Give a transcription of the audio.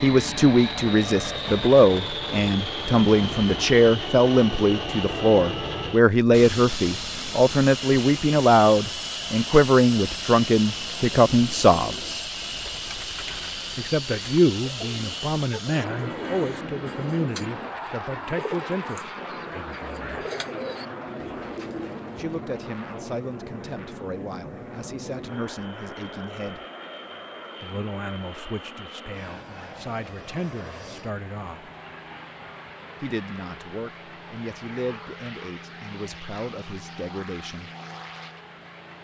He was too weak to resist the blow, and, tumbling from the chair, fell limply to the floor, where he lay at her feet, alternately weeping aloud and quivering with drunken, hiccoughing sobs. Except that you, being a prominent man, owe it to the community to protect its interests, Abercrombie. She looked at him in silent contempt for a while, as he sat nursing his aching head. The little animal switched its tail, and its sides were tender as it started off. He did not work, and yet he lived and ate and was proud of his degradation.